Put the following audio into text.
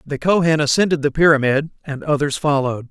The Kohen ascended the pyramid, and others followed.